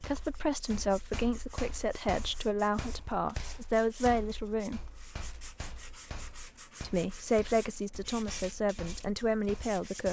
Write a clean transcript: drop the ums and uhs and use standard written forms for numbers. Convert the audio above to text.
Cuthbert pressed himself against the quickset hedge to allow her to pass, as there was very little room. "To me, save legacies to Thomas her servant, and to Emily Pale the cook."